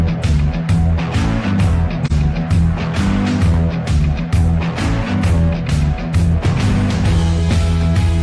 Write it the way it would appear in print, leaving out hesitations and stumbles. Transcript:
(no speech)